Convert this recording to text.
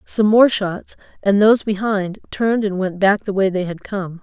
Some more shots, and those behind turned and went back the way they had come.